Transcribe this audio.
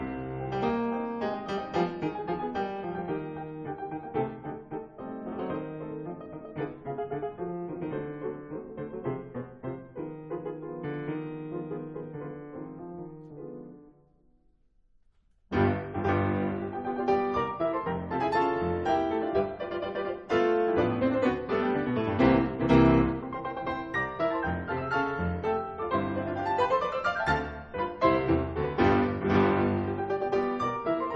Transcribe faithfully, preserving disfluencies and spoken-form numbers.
(no speech)